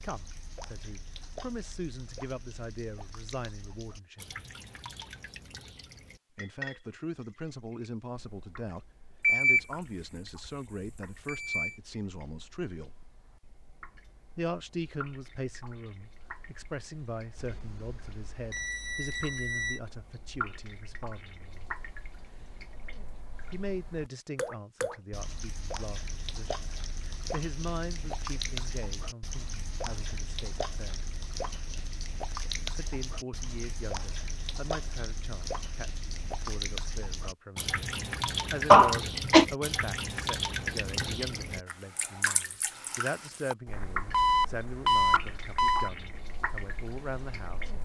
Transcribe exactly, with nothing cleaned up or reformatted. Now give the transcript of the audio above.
"Come," said he, "promise Susan to give up this idea of resigning the wardenship." In fact, the truth of the principle is impossible to doubt, and its obviousness is so great that at first sight it seems almost trivial. The Archdeacon was pacing the room, expressing by certain nods of his head his opinion of the utter fatuity of his father-in-law. He made no distinct answer to the Archdeacon's last proposition, for his mind was chiefly engaged on thinking how he could escape affairs. Had been forty years younger, I might have had a chance of catching them before they got clear of our premises. As it was, I went back to set together a younger pair of legs and mine. Without disturbing anyone, Samuel and I got a couple of guns and went all round the house